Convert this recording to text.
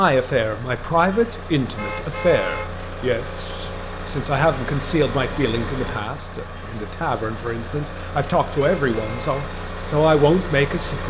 My affair, my private, intimate affair. Yet, since I haven't concealed my feelings in the past, in the tavern, for instance, I've talked to everyone, so I won't make a secret.